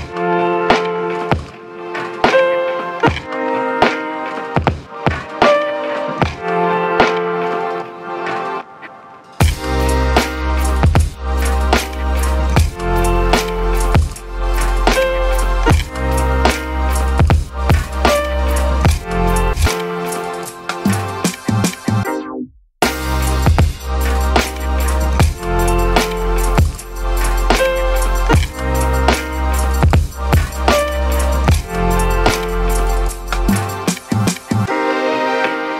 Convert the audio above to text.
(no speech)